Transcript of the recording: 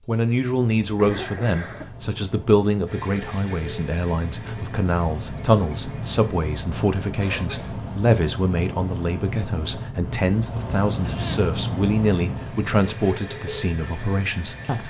When unusual needs arose for them, such as the building of the great highways and airlines, of canals, tunnels, subways, and fortifications, levies were made on the labor ghettos, and tens of thousands of serfs willy-nilly were transported to the scene of operations.